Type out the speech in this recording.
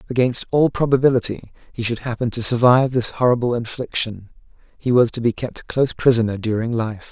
Against all probability, he should happen to survive this horrible infliction. He was to be kept close prisoner during life.